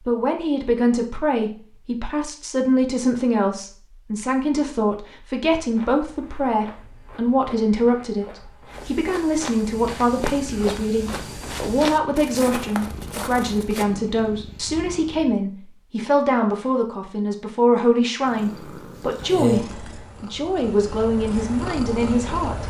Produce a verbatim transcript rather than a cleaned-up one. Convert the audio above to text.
But when he had begun to pray, he passed suddenly to something else, and sank into thought, forgetting both the prayer and what had interrupted it. He began listening to what Father Pacey was reading, but worn out with exhaustion, he gradually began to doze. As soon as he came in, he fell down before the coffin as before a holy shrine, but joy, joy was glowing in his mind and in his heart.